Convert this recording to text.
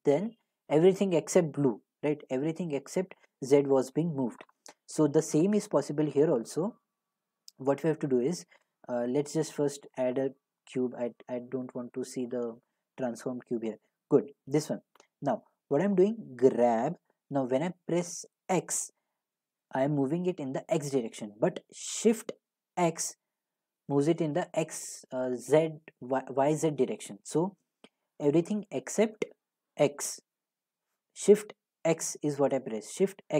then everything except blue, right? Everything except Z was being moved. So the same is possible here also. What we have to do is, let's just first add a cube. I don't want to see the transformed cube here. Good, this one. Now what I'm doing, grab. Now when I press X, I am moving it in the X direction, but shift X moves it in the YZ direction. So everything except X, shift X is what I press, shift X.